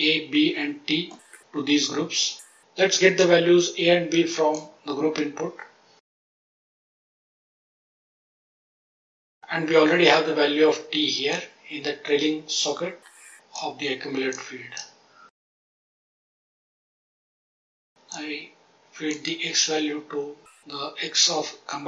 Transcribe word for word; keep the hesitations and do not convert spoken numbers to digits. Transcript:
A, B and T to these groups. Let's get the values A and B from the group input. And we already have the value of T here in the trailing socket of the accumulate field. I feed the X value to the X of combined